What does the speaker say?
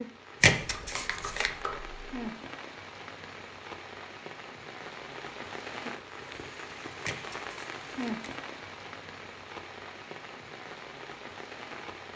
(no speech)